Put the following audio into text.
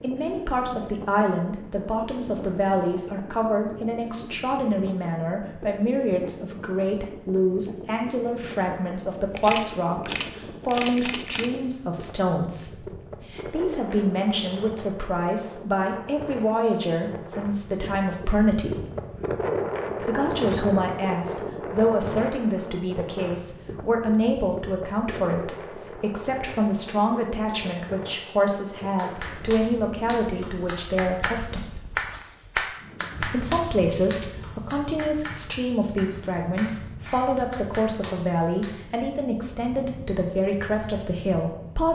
In many parts of the island, the bottoms of the valleys are covered in an extraordinary manner by myriads of great, loose, angular fragments of the quartz rocks, forming streams of stones. These have been mentioned with surprise by every voyager since the time of Pernety. The gaugers whom I asked, though asserting this to be the case, were unable to account for it, except from the strong attachment which horses have to any locality to which they are accustomed. In some places a continuous stream of these fragments followed up the course of a valley and even extended to the very crest of the hill,